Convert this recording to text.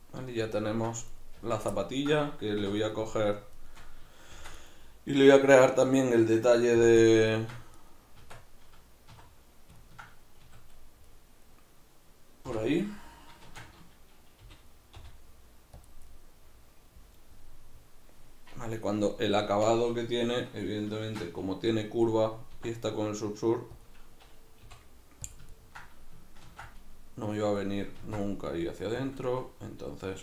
Vale, ya tenemos la zapatilla, que le voy a coger y le voy a crear también el detalle de... por ahí. Vale, cuando el acabado que tiene, evidentemente, como tiene curva y está con el subsur, no iba a venir nunca ahí hacia adentro, entonces